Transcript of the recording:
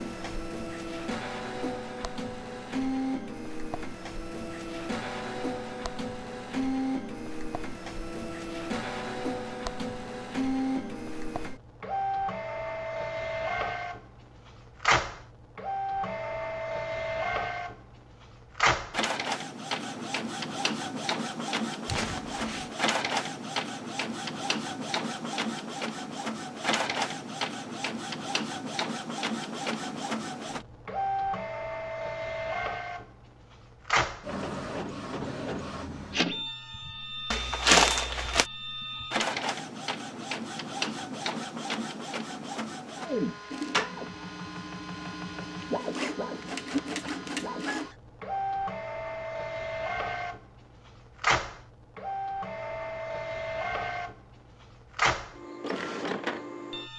(no speech)